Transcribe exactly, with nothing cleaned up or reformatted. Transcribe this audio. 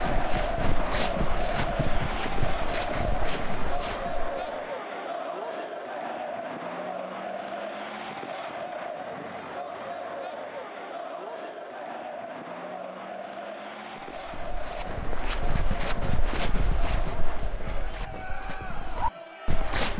(no speech)